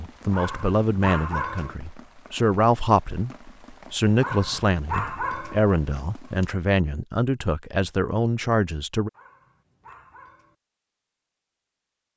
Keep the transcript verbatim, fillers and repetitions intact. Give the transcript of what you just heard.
the most beloved man of that country. Sir Ralph Hopton, Sir Nicholas Slaney, Arundel, and Trevanion undertook as their own charges to